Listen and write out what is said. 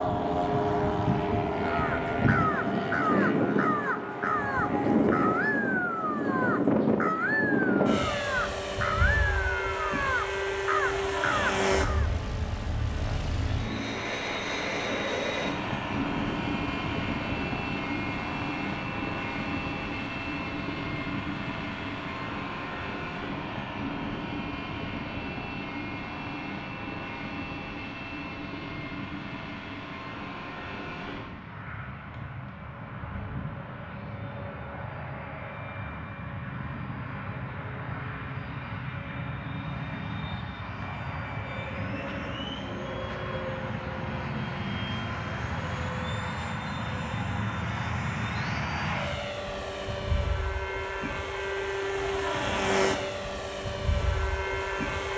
(no speech)